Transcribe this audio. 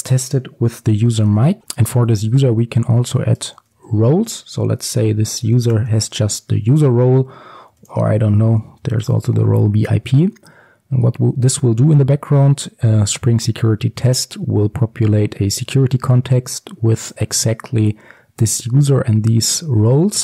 test it with the user might. And for this user, we can also add roles. So let's say this user has just the user role, or I don't know, there's also the role BIP. And what this will do in the background, Spring Security Test will populate a security context with exactly this user and these roles.